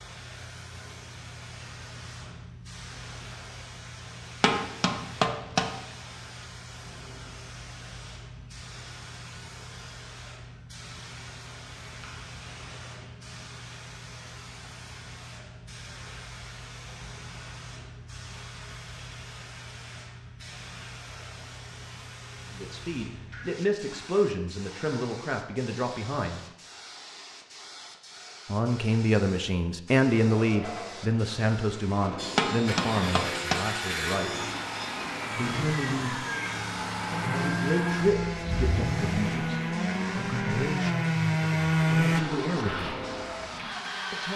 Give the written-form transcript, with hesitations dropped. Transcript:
At speed, it missed explosions and the trim little craft began to drop behind. On came the other machines, Andy in the lead, then the Santos Dumont, then the Farman, and lastly the Wright. We had a great trip to get back to the futures. The air with